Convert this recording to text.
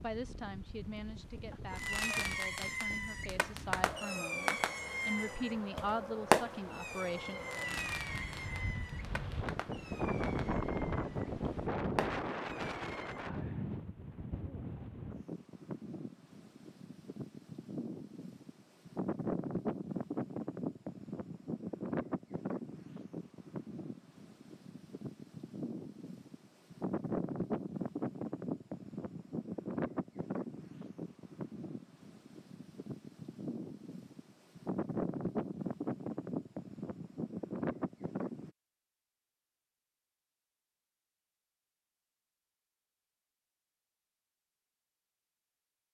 By this time, she had managed to get back one dimple by turning her face aside for a moment and repeating the odd little sucking operation.